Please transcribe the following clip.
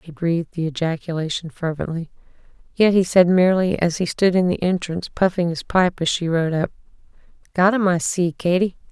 He breathed the ejaculation fervently. Yet he said merely as he stood in the entrance, puffing his pipe as she rode up, "Got him, I see, Katie."